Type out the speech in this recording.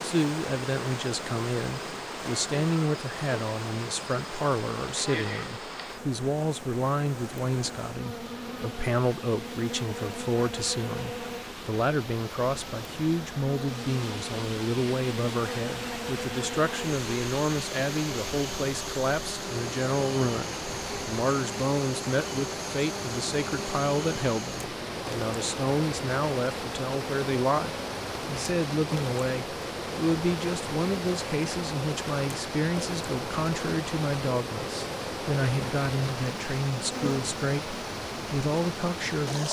Sue, evidently just come in, was standing with her hat on in this front parlor or sitting room, whose walls were lined with wainscoting of paneled oak reaching from floor to ceiling, the latter being crossed by huge molded beams only a little way above her head. With the destruction of the enormous abbey, the whole place collapsed in a general ruin. The martyrs' bones met with the fate of the sacred pile that held them, and not a stone is now left to tell where they lie. He said, looking away, "It would be just one of those cases in which my experiences go contrary to my dogmas. When I had got into that training school straight, with all the cocksureness